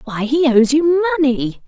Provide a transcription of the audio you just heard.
Why, he owes you money.